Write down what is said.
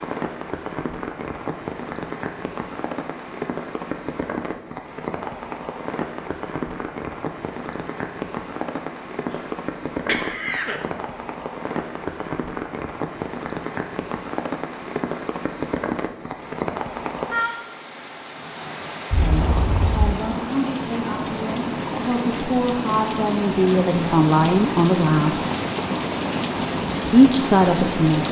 Four hard-running deer that he found lying on the grass, each side of its neck